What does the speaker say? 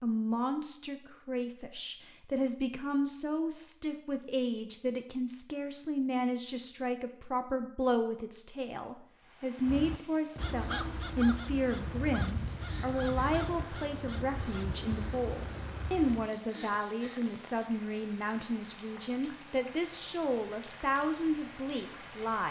a monster crayfish that has become so stiff with age that it can scarcely manage to strike a proper blow with its tail, has made for itself, in fear of Grim, a reliable place of refuge in the hole, in one of the valleys in the submarine mountainous region that this shoal of thousands of bleak lies.